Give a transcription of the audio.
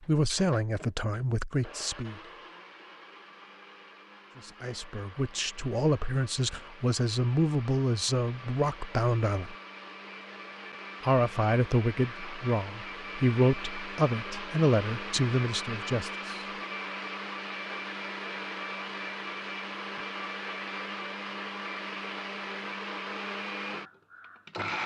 We were sailing at the time with great speed. This iceberg, which to all appearances was as immovable as a rock-bound island. Horrified at the wicked wrong, he wrote of it in a letter to the Minister of Justice.